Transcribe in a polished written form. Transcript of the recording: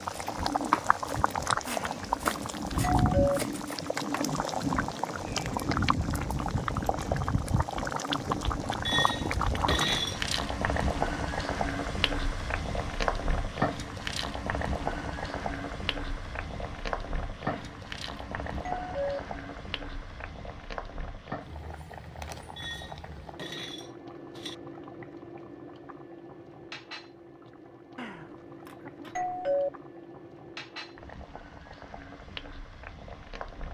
(no speech)